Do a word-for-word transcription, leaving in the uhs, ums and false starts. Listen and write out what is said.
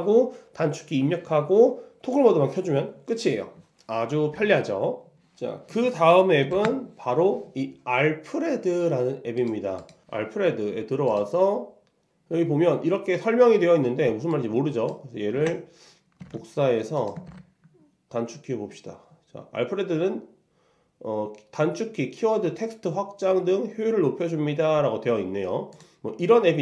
하고 단축키 입력하고 토글 모드만 켜주면 끝이에요. 아주 편리하죠. 자, 그 다음 앱은 바로 이 알프레드라는 앱입니다. 알프레드에 들어와서 여기 보면 이렇게 설명이 되어 있는데 무슨 말인지 모르죠. 그래서 얘를 복사해서 단축키 봅시다. 자, 알프레드는 어, 단축키, 키워드, 텍스트 확장 등 효율을 높여줍니다 라고 되어 있네요. 뭐 이런 앱이